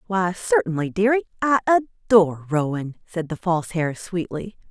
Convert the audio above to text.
"Why, certainly, dearie. I adore rowing," said the false hare sweetly.